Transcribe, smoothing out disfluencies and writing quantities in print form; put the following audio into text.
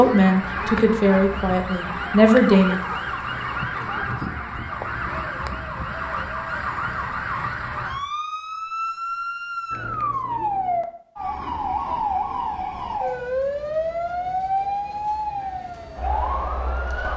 Both men took it very quietly, never deigning